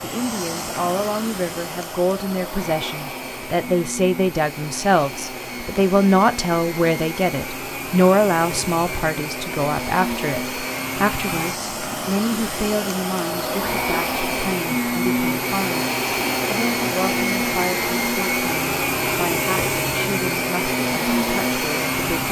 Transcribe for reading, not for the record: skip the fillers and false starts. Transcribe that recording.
The Indians all along the river have gold in their possession that they say they dug themselves, but they will not tell where they get it, nor allow small parties to go up after it. Afterwards, many who failed in the mines drifted back to the plains and became farmers. Others welcomed the fire to the statesmen by hacking, shooting, musket, and touchwood.